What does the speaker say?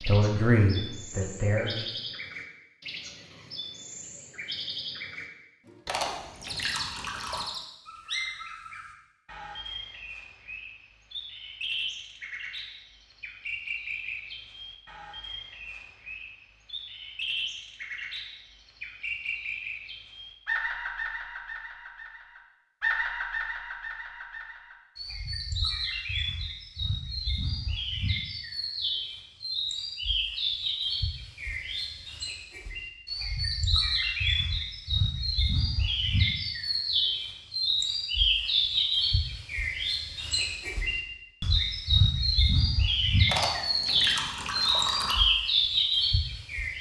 They'll agree that they're